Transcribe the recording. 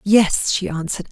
"Yes," she answered.